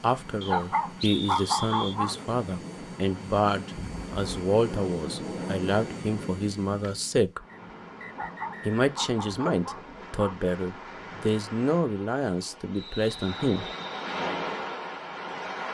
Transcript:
After all, he is the son of his father, and bad as Walter was, I loved him for his mother's sake. He might change his mind, thought Beryl. There is no reliance to be placed on him.